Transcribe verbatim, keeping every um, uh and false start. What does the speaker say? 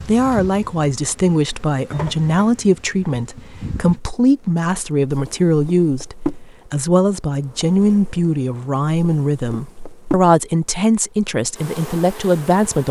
They are likewise distinguished by originality of treatment, complete mastery of the material used, as well as by genuine beauty of rhyme and rhythm. Arad's intense interest in the intellectual advancement